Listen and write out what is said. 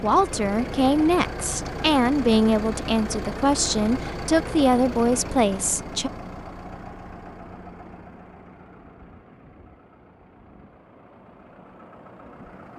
Walter came next, and being able to answer the question, took the other boy's place.